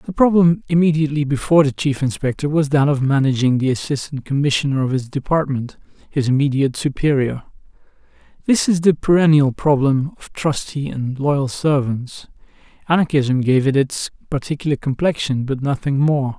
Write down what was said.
The problem immediately before the Chief Inspector was that of managing the Assistant Commissioner of his department, his immediate superior. This is the perennial problem of trusty and loyal servants. Anarchism gave it its particular complexion, but nothing more.